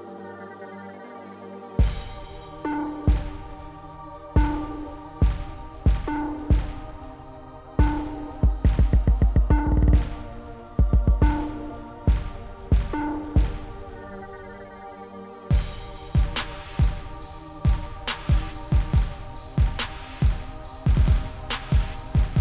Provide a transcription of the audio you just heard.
(no speech)